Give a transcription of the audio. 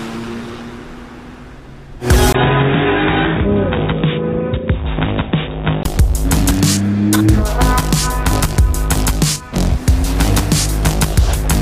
(no speech)